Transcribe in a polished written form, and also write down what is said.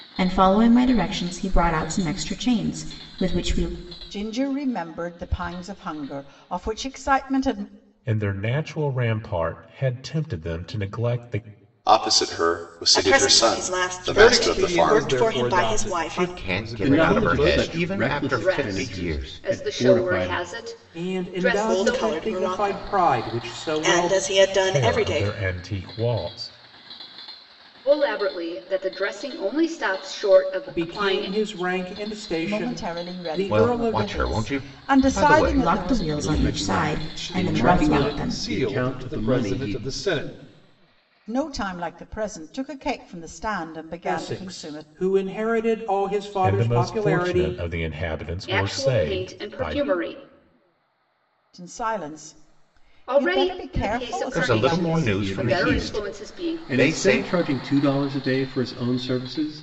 and following my directions, he brought out some extra chains, with which we... Ginger remembered the pangs of hunger, of which excitement and their natural rampart had tempted them to neglect the... Opposite her was seated her son, the master of the farm. Worked for him by his wife. She can't get it out of her head, even after 50 years. As the chivalry has it, and endowed with the dignified pride which so well... And as he had done every day. Their antique walls. Elaborately, that the dressing only stops short of applying his rank and station. Momentarily ready. Well, watch her, won't you? And deciding locked the wheels on each side, and then rough-locked them. Sealed to the President of the Senate. No time like the present, took a cake from the stand and began to consume it. Who inherited all his father's popularity. And the most fortunate of the inhabitants were saved paint and perfumery. In silence. Already, in the case of there's a little more news from the East. They say charging $2 a day for his own services.